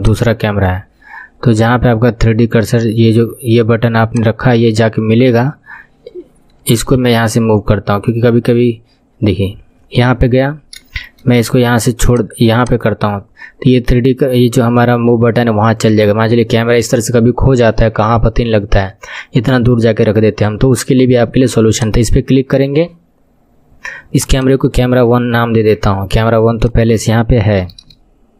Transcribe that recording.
दूसरा कैमरा है। तो जहाँ पे आपका 3D कर्सर ये बटन आपने रखा है ये जाके मिलेगा, इसको मैं यहाँ से मूव करता हूँ क्योंकि कभी कभी देखिए यहाँ पे गया, मैं इसको यहाँ से छोड़ यहाँ पे करता हूँ तो ये 3D का ये जो हमारा मूव बटन है वहाँ चल जाएगा। मान लीजिए कैमरा इस तरह से कभी खो जाता है, कहाँ पता नहीं लगता है, इतना दूर जाके रख देते हैं हम, तो उसके लिए भी आपके लिए सॉल्यूशन था। इस पर क्लिक करेंगे, इस कैमरे को कैमरा 1 नाम दे देता हूँ। कैमरा 1 तो पहले से यहाँ पे है,